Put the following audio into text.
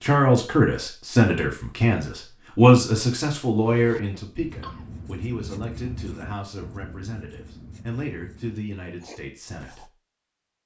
Charles Curtis, senator from Kansas, was a successful lawyer in Topeka when he was elected to the House of Representatives and later to the United States Senate.